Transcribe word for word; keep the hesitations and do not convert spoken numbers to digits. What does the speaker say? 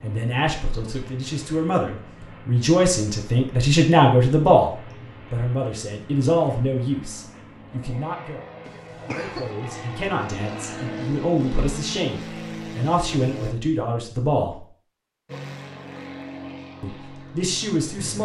And then Ashbuttel took the dishes to her mother, rejoicing to think that she should now go to the ball. But her mother said, "It is all of no use. You cannot go. You wear clothes, you cannot dance, and you would only put us to shame." And off she went with her two daughters to the ball. This shoe is too small.